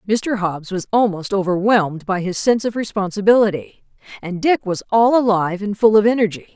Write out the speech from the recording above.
Mr. Hobbs was almost overwhelmed by his sense of responsibility, and Dick was all alive and full of energy.